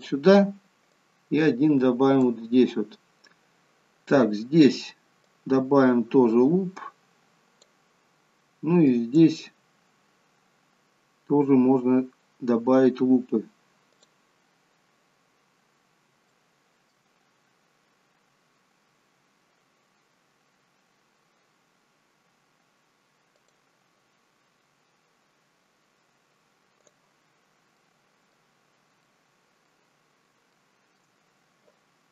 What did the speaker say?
сюда и один добавим вот здесь вот. Так, здесь добавим тоже луп. Ну и здесь тоже можно добавить лупы.